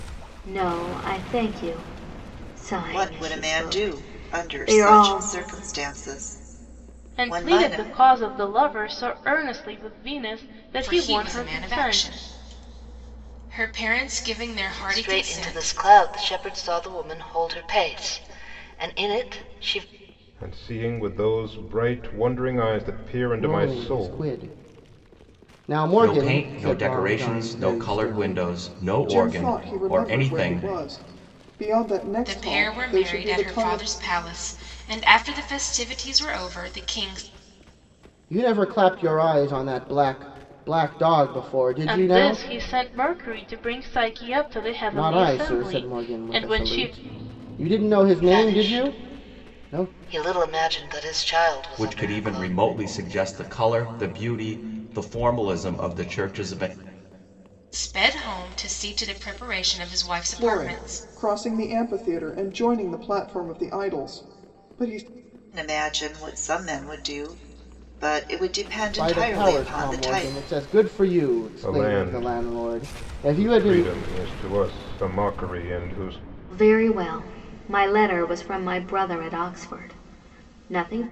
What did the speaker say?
No, I thank you. Sighing. What would a man do under such circumstances? And pleaded the cause of the lover so earnestly with Venus that he won her consent. Her parents giving their hearty consent. Straight into this cloud the shepherd saw the woman hold her pace, and in it she... And seeing with those bright, wondering eyes that peer into my soul... Squid. Now Morgan... No paint, no decorations, no colored windows, no organ, or anything. Beyond that next the pair were married at her father's palace, and after the festivities were over, the king... You never clapped your eyes on that black dog before, did you now? And this he sent Mercury to bring Psyche up to the heavenly assembly. Not I, sir, said Morgan. And when she... You didn't know his name, did you? No? He little imagined that his child was... Which could even remotely suggest the color, the beauty, the formalism of the church's event. Sped home to see to the preparation of his wife's apartments. Crossing the amphitheater and joining the platform of the idols. But he... Imagine what some men would do, but it would depend entirely upon the type. It says, good for you, exclaimed the landlord. If you had been... Freedom is to us a mockery and whose... Very well. My letter was from my brother at Oxford. Nothing